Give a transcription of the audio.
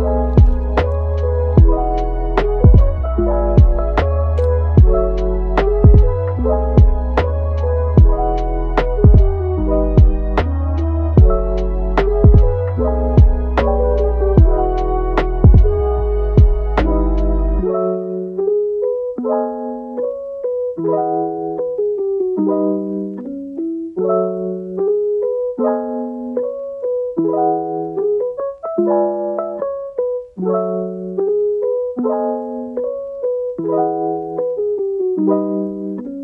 (no speech)